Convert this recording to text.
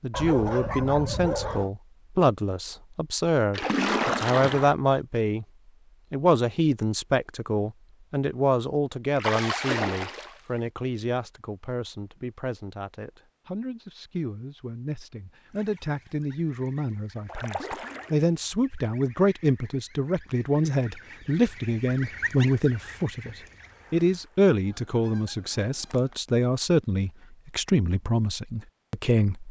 The duel would be nonsensical, bloodless, absurd; but however that might be, it was a heathen spectacle, and it was altogether unseemly for an ecclesiastical person to be present at it. Hundreds of skuas were nesting, and attacked in the usual manner as I passed. They then swooped down with great impetus directly at one's head, lifting again when within a foot of it. It is early to call them a success, but they are certainly extremely promising. The King.